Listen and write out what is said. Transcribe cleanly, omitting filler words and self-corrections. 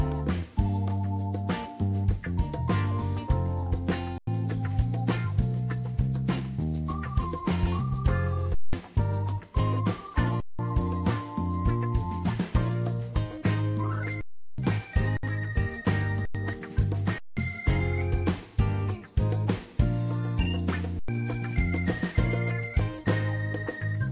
(no speech)